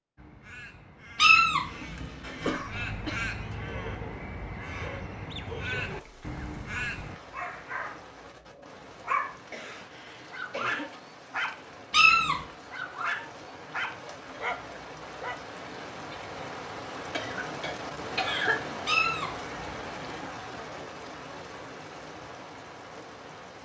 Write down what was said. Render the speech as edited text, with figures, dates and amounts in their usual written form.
(no speech)